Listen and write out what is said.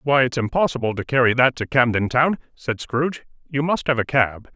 "Why, it's impossible to carry that to Camden Town," said Scrooge. "You must have a cab."